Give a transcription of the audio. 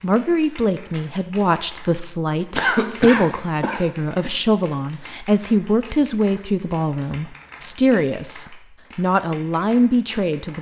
Marguerite Blakeney had watched the slight, sable-clad figure of Chauvelin as he worked his way through the ballroom, mysterious, not a line betrayed to the